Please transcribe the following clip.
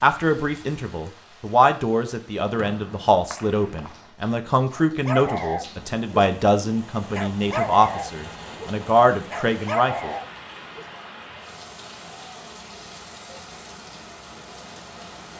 After a brief interval, the wide doors at the other end of the hall slid open, and the Konkrookan notables, attended by a dozen company native officers and a guard of Kragan rifles,